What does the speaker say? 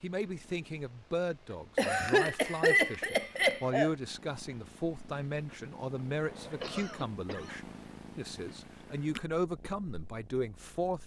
He may be thinking of bird dogs and dry fly fishing while you are discussing the fourth dimension or the merits of a cucumber lotion. This is, and you can overcome them by doing 4